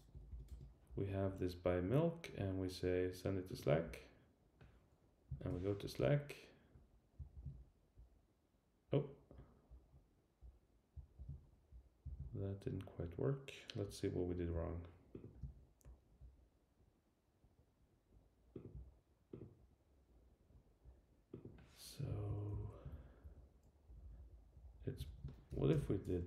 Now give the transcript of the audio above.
we have this buy milk and we say send it to Slack, and we go to Slack. Oh, that didn't quite work. Let's see what we did wrong. So it's, what if we did